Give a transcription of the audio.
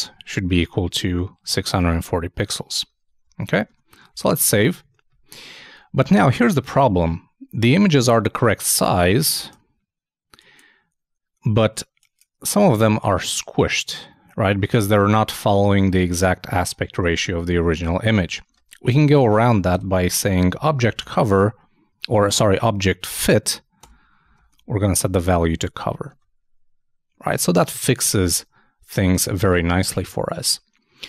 depth should be equal to 640 pixels. Okay, so let's save. But now here's the problem. The images are the correct size, but some of them are squished, right? Because they're not following the exact aspect ratio of the original image. We can go around that by saying object fit. We're going to set the value to cover. Right, so that fixes things very nicely for us.